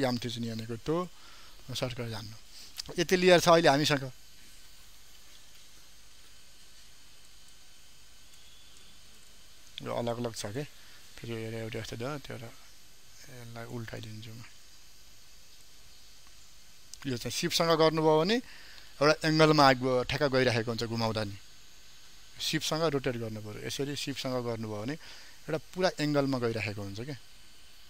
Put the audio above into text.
यामथ्यो नि भनेको त्यो सर्टकट जान्नु यति क्लियर छ अहिले हामीसँग यो अलग अलग छ के फेरि एउटा यस्तो द त्यो यसलाई उल्टाइदिन्छु म यो चाहिँ शिफ्टसँग गर्नुभयो भने एउटा एंगलमा ठ्याक्क गइराखेको हुन्छ घुमाउँदा नि शिफ्टसँग रोटेट गर्नु पर्यो यसरी शिफ्टसँग गर्नुभयो भने एउटा पुरा एंगलमा गइराखेको हुन्छ के